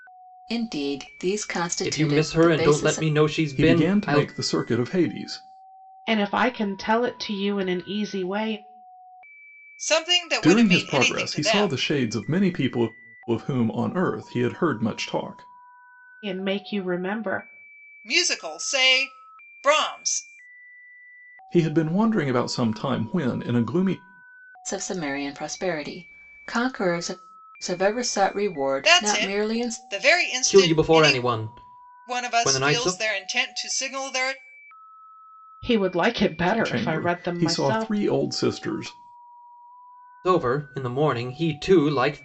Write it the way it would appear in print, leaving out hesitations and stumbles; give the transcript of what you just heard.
Indeed, these constituted... If you miss her and don't let me know she's been... He began to make the circuit of Hades. And if I can tell it to you in an easy way... Something that wouldn't mean anything to them. During his progress, he saw the shades of many people of whom on Earth he had heard much talk. And make you remember. Musicals, say, Brahms. He had been wandering about some time when, in a gloomy... of Cimmerian prosperity, conquerors have ever sought reward, merely in... The very instant... Kill you before anyone. One of us feels their intent to signal their... He would like it better if I read them myself. He saw 3 old sisters. Over, in the morning, he too, like